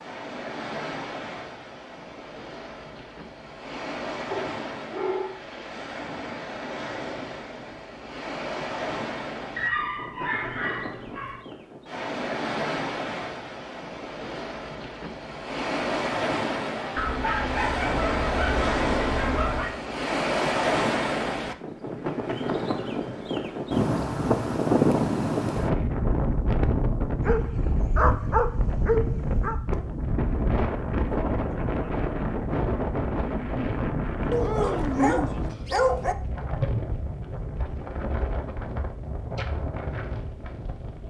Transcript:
(no speech)